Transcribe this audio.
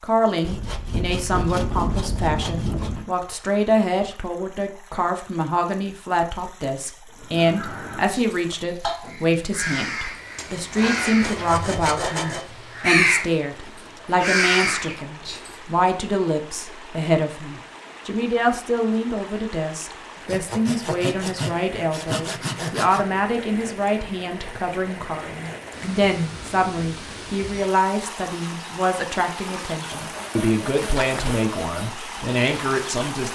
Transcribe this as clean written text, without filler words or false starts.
Carlene, in a somewhat pompous fashion, walked straight ahead toward the carved mahogany flat-top desk, and, as he reached it, waved his hand. The street seemed to rock about him, and he stared, like a man stricken, white to the lips, ahead of him. Jimmie Dale still leaned over the desk, resting his weight on his right elbow, the automatic in his right hand covering Carlene. Then, suddenly, he realized that he was attracting attention. It would be a good plan to make one, and anchor it some distance